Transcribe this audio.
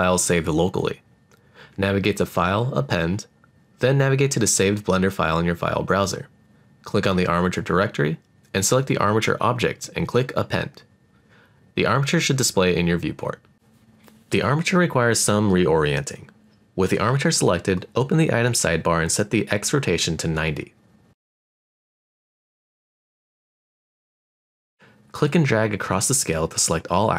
files saved locally. Navigate to File, Append, then navigate to the saved Blender file in your file browser. Click on the armature directory and select the armature object and click Append. The armature should display in your viewport. The armature requires some reorienting. With the armature selected, open the item sidebar and set the X rotation to 90. Click and drag across the scale to select all